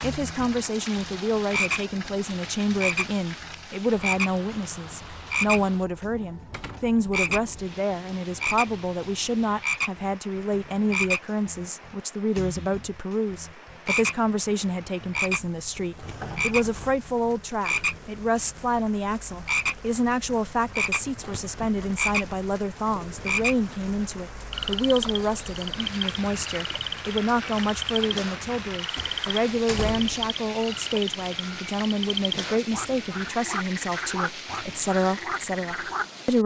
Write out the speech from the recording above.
If his conversation with the wheelwright had taken place in a chamber of the inn, it would have had no witnesses. No one would have heard him. Things would have rested there, and it is probable that we should not have had to relate any of the occurrences which the reader is about to peruse. But this conversation had taken place in the street. It was a frightful old trap. It rests flat on the axle. It is an actual fact that the seats were suspended inside it by leather thongs. The rain came into it. The wheels were rusted and eaten with moisture. It would not go much further than the Tilbury. A regular ramshackle old stage wagon. The gentleman would make a great mistake if he trusted himself to it, etc., etc.